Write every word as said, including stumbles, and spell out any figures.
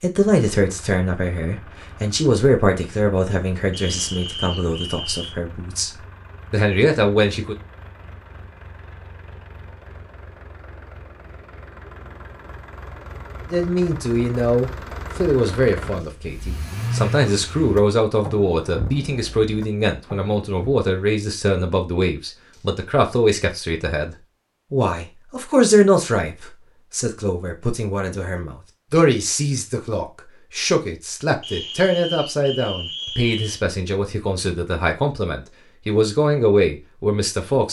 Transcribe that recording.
It delighted her to turn up her hair, and she was very particular about having her dresses made to come below the tops of her boots. But Henrietta, when she could... Didn't mean to, you know. Philly was very fond of Katie. Sometimes the screw rose out of the water, beating his protruding end when a mountain of water raised the stern above the waves, but the craft always kept straight ahead. Why, of course they're not ripe, said Clover, putting one into her mouth. Dory seized the clock, shook it, slapped it, turned it upside down, paid his passenger what he considered a high compliment. He was going away, where Mister Fox